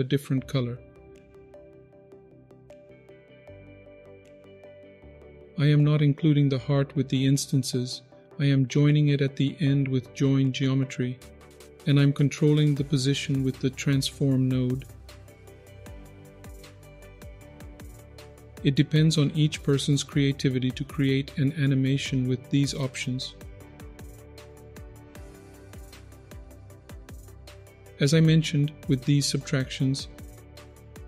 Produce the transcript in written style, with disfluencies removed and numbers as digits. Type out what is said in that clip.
a different color. I am not including the heart with the instances. I am joining it at the end with join geometry, and I'm controlling the position with the transform node. It depends on each person's creativity to create an animation with these options. As I mentioned with these subtractions,